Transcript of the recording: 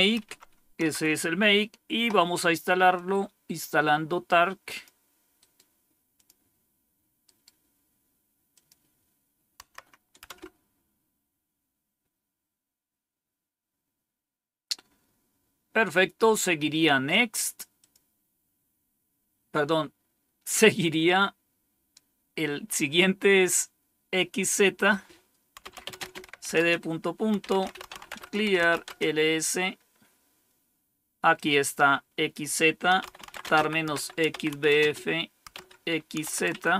make, ese es el make, y vamos a instalarlo instalando Targ. Perfecto, seguiría next. Perdón, seguiría el siguiente es xz cd ... clear ls. Aquí está xz tar -xbf xz